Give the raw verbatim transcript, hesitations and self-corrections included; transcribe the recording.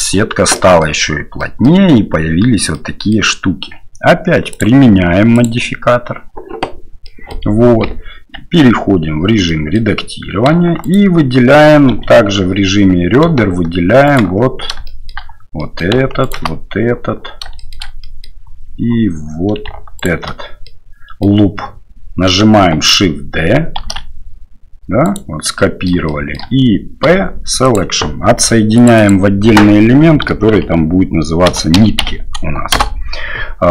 сетка стала еще и плотнее, и появились вот такие штуки. Опять применяем модификатор. Вот. Переходим в режим редактирования и выделяем также в режиме ребер, выделяем вот, вот этот, вот этот и вот этот луп. Нажимаем Shift D, да, вот скопировали, и P Selection. Отсоединяем в отдельный элемент, который там будет называться нитки у нас.